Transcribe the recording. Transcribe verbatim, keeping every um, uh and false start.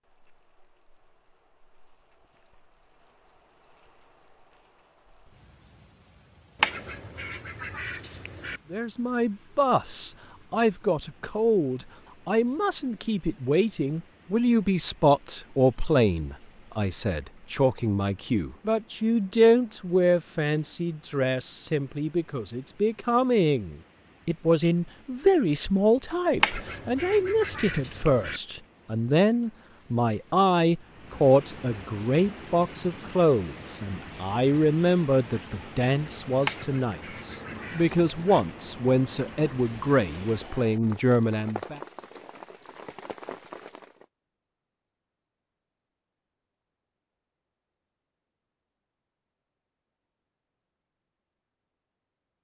There's my bus. I've got a cold. I mustn't keep it waiting. Will you be spot or plain? I said, chalking my cue. But you don't wear fancy dress simply because it's becoming. It was in very small type, and I missed it at first. And then my eye caught a great box of clothes, and I remembered that the dance was tonight. Because once, when Sir Edward Grey was playing the German ambassador...